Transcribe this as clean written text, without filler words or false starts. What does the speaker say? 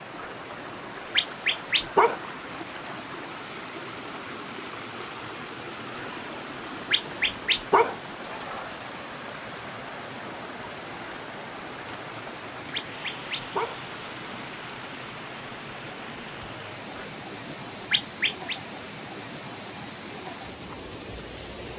(no speech)